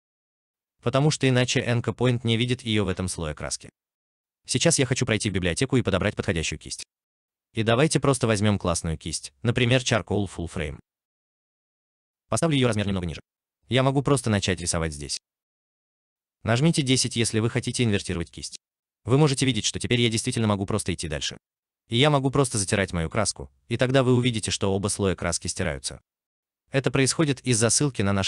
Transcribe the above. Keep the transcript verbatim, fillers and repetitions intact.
Потому что иначе Anchor Point не видит ее в этом слое краски. Сейчас я хочу пройти в библиотеку и подобрать подходящую кисть. И давайте просто возьмем классную кисть, например, Charcoal Full Frame. Поставлю ее размер немного ниже. Я могу просто начать рисовать здесь. Нажмите десять, если вы хотите инвертировать кисть. Вы можете видеть, что теперь я действительно могу просто идти дальше. И я могу просто затирать мою краску, и тогда вы увидите, что оба слоя краски стираются. Это происходит из-за ссылки на наш